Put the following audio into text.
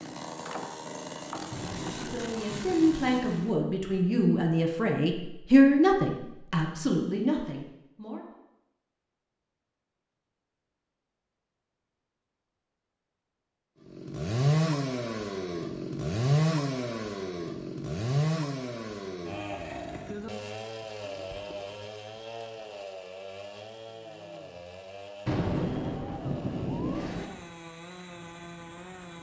The thin plank of wood between you and the affray. Hear nothing, absolutely nothing. More?